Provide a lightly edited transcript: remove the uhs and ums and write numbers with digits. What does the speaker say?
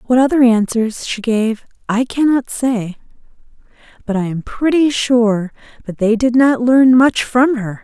What other answers she gave, I cannot say, but I am pretty sure that they did not learn much from her.